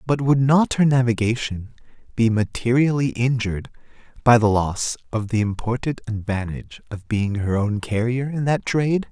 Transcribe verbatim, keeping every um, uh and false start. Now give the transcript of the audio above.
But would not her navigation be materially injured by the loss of the imported advantage of being her own carrier in that trade?